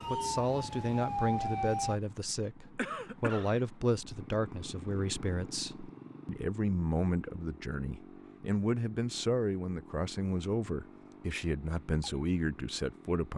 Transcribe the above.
What solace do they not bring to the bedside of the sick? What a light of bliss to the darkness of weary spirits. Every moment of the journey, and would have been sorry when the crossing was over, if she had not been so eager to set foot upon